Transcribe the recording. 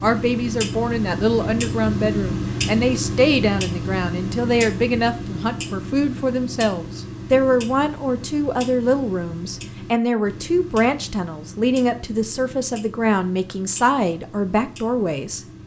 Our babies are born in that little underground bedroom, and they stay down in the ground until they are big enough to hunt for food for themselves. There were 1 or 2 other little rooms, and there were 2 branch tunnels leading up to the surface of the ground, making side or back doorways.